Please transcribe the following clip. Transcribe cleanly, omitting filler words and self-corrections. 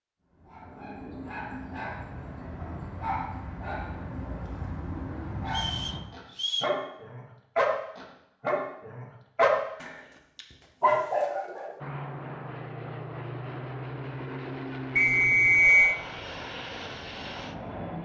(no speech)